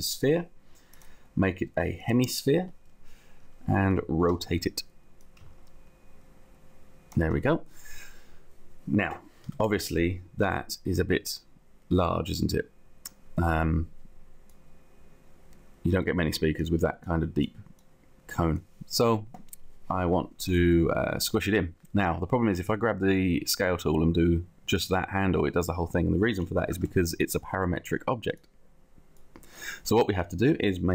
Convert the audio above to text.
sphere, make it a hemisphere, and rotate it. There we go. Now, obviously, that is a bit large, isn't it? You don't get many speakers with that kind of deep cone. So I want to squish it in. Now, the problem is if I grab the scale tool and do just that handle, it does the whole thing. And the reason for that is because it's a parametric object. So what we have to do is make